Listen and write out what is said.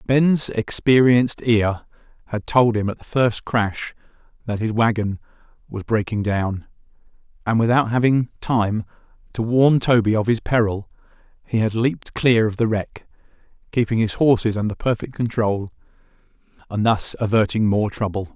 Ben's experienced ear had told him at the first crash that his wagon was breaking down, and without having time to warn Toby of his peril, he had leaped clear of the wreck, keeping his horses under perfect control, and thus averting more trouble.